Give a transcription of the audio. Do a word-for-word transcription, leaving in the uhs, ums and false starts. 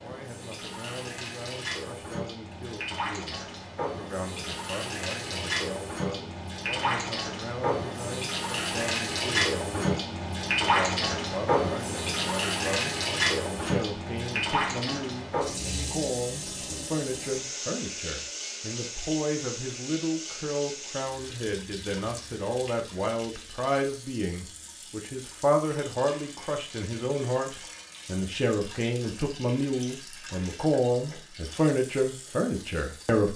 Furniture. Furniture. In the poise of his little curl-crowned head did there not sit all that wild pride of being, which his father had hardly crushed in his own heart? And the sheriff came and took my mule, and my corn, and furniture. Furniture. Sheriff